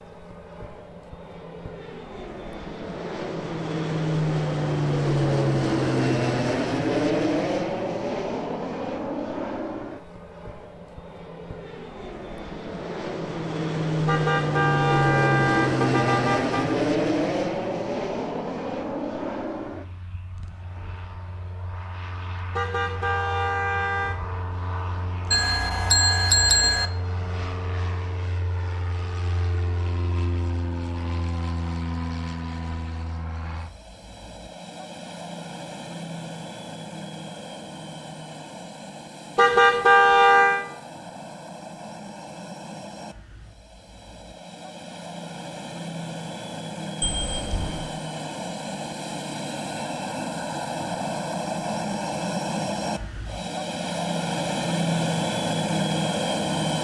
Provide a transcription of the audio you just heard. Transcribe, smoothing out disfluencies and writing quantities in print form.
(no speech)